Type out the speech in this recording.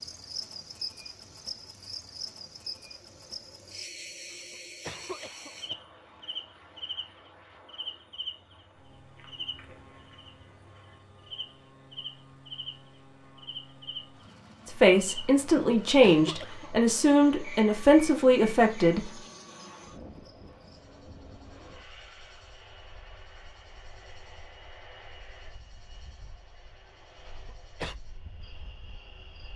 Face instantly changed and assumed an offensively affected,